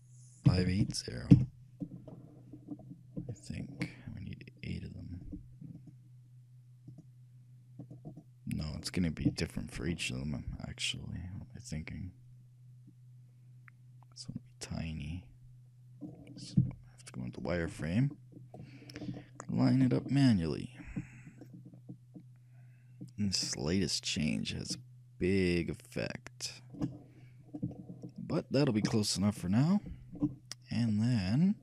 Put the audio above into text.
580. I think we need 8 of them. No, it's going to be different for each of them, actually. What am I thinking? It's going to be tiny. So I have to go into wireframe, line it up manually. And the slightest change has a big effect. But that'll be close enough for now. And then